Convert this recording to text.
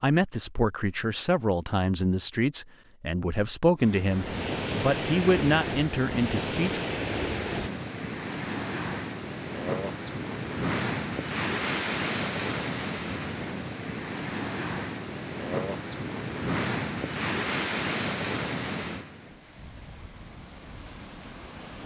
I met this poor creature several times in the streets, and would have spoken to him, but he would not enter into speech.